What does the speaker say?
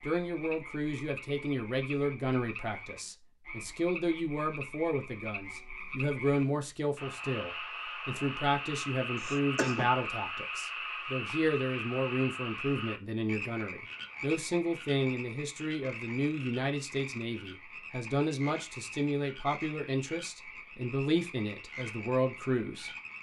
During your world cruise, you have taken your regular gunnery practice, and skilled though you were before with the guns, you have grown more skillful still, and through practice you have improved in battle tactics, though here there is more room for improvement than in your gunnery. No single thing in the history of the new United States Navy has done as much to stimulate popular interest and belief in it as the world cruise.